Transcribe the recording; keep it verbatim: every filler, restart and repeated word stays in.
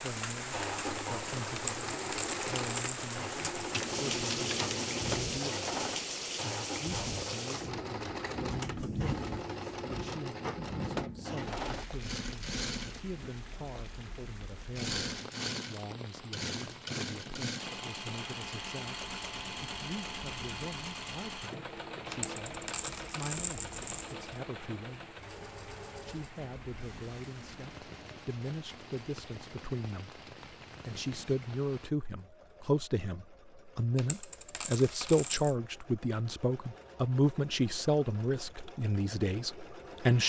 He had been far from holding it a failure. Long as he had wished for the attempt was to make it a success. If you cut your wrong, I'll cut, she said. My man, it's never too late. She had, with her gliding step, diminished the distance between them, and she stood nearer to him, close to him, a minute, as if still charged with the unspoken, a movement she seldom risked in these days, and